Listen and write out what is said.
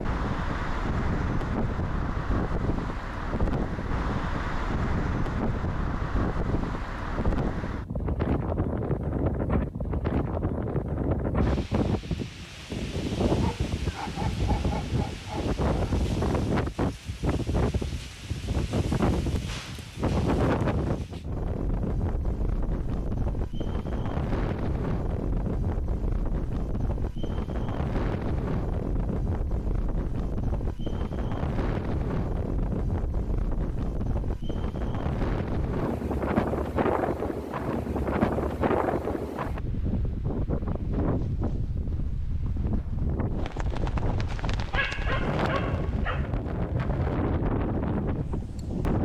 (no speech)